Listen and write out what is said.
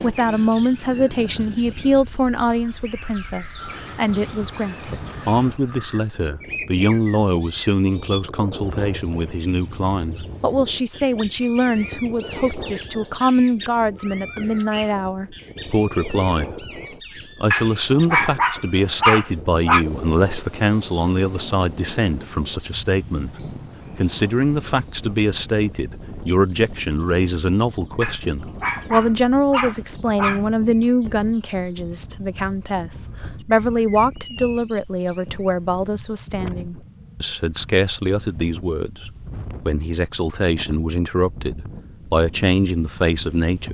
Without a moment's hesitation, he appealed for an audience with the princess, and it was granted. Armed with this letter, the young lawyer was soon in close consultation with his new client. What will she say when she learns who was hostess to a common guardsman at the midnight hour? Court replied, "I shall assume the facts to be as stated by you unless the counsel on the other side dissent from such a statement. Considering the facts to be as stated, your objection raises a novel question." While the general was explaining one of the new gun carriages to the Countess, Beverly walked deliberately over to where Baldos was standing. Had scarcely uttered these words when his exultation was interrupted by a change in the face of nature.